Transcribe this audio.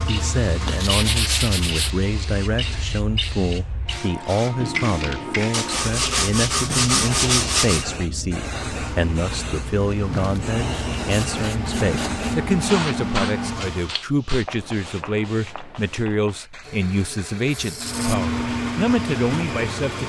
He said, and on his Son with rays direct shone full, he all his Father full expressed in messaging into his face received, and thus the filial Godhead answering spake. The consumers of products are the true purchasers of labor, materials, and uses of agents. Power, limited only by substitution.